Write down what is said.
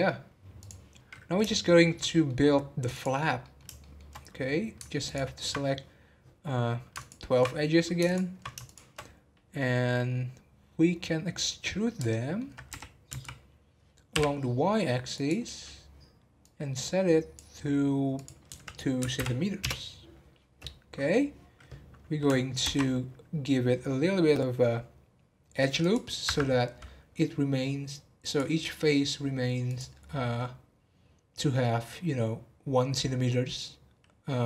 Yeah. Now we're just going to build the flap. Okay, just have to select 12 edges again, and we can extrude them along the y-axis and set it to 2 centimeters. Okay, we're going to give it a little bit of edge loops so that it remains, so each face remains to have, you know, 1 centimeters